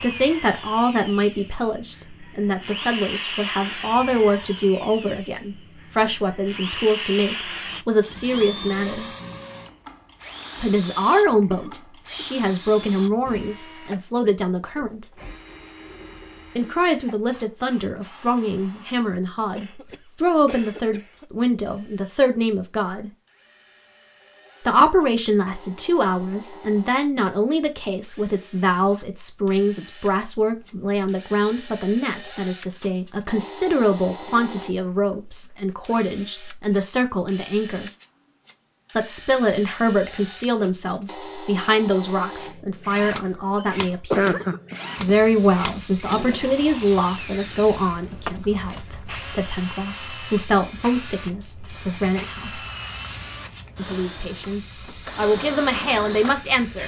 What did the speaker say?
To think that all that might be pillaged, and that the settlers would have all their work to do over again, fresh weapons and tools to make, was a serious matter. It is our own boat. She has broken her moorings and floated down the current. And cried through the lifted thunder of thronging hammer and hod, throw open the third window in the third name of God. The operation lasted 2 hours, and then not only the case with its valve, its springs, its brasswork lay on the ground, but the net, that is to say, a considerable quantity of ropes and cordage, and the circle and the anchor. Let Spilett and Herbert conceal themselves behind those rocks and fire on all that may appear. Very well, since the opportunity is lost, let us go on. It can't be helped, said Pencroff, who felt homesickness for Granite House. To lose patience. I will give them a hail and they must answer.